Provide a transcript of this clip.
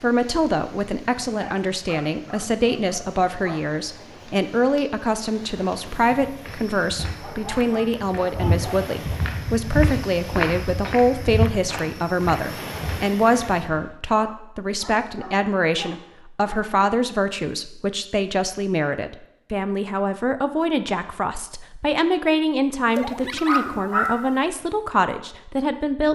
For Matilda, with an excellent understanding, a sedateness above her years, and early accustomed to the most private converse between Lady Elmwood and Miss Woodley, was perfectly acquainted with the whole fatal history of her mother, and was by her taught the respect and admiration of her father's virtues, which they justly merited. Family, however, avoided Jack Frost by emigrating in time to the chimney corner of a nice little cottage that had been built